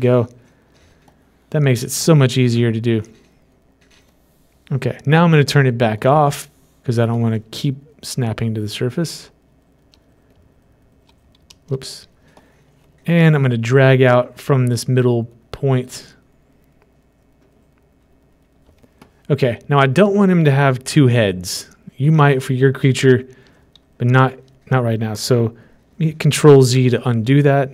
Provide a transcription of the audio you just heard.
Go. That makes it so much easier to do. Okay, now I'm going to turn it back off because I don't want to keep snapping to the surface. Whoops. And I'm going to drag out from this middle point. Okay, now I don't want him to have two heads. You might for your creature, but not right now. So Control Z to undo that.